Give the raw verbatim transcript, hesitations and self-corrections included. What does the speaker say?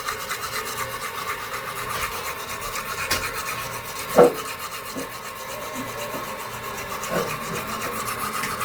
(no speech)